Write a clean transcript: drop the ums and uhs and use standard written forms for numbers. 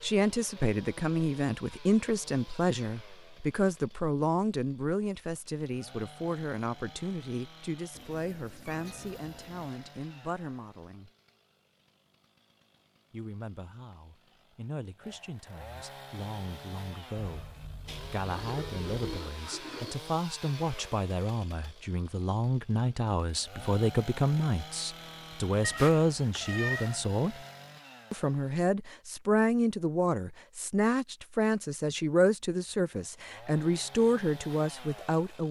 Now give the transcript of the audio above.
She anticipated the coming event with interest and pleasure because the prolonged and brilliant festivities would afford her an opportunity to display her fancy and talent in butter modeling. You remember how, in early Christian times, long ago, Galahad and little boys had to fast and watch by their armor during the long night hours before they could become knights, to wear spurs and shield and sword? From her head sprang into the water, snatched Frances as she rose to the surface, and restored her to us without a